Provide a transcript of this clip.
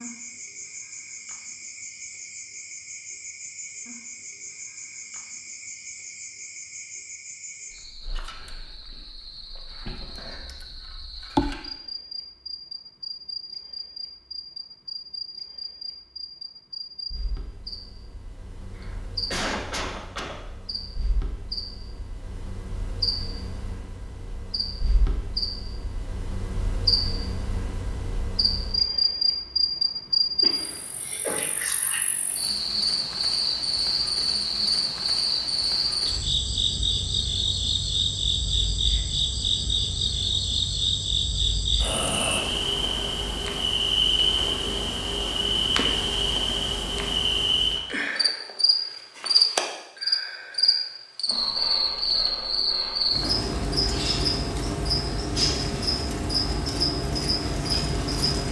(no speech)